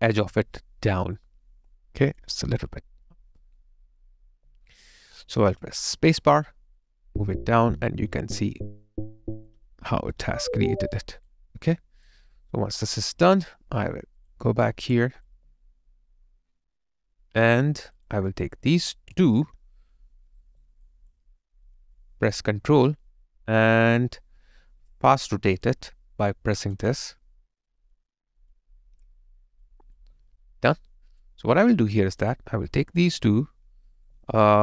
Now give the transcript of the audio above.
edge of it down. Okay, it's a little bit. So I'll press spacebar, move it down, and you can see how it has created it. Okay, so once this is done, I will go back here and I will take these two, press Control and fast rotate it by pressing this. Done. So what I will do here is that I will take these two,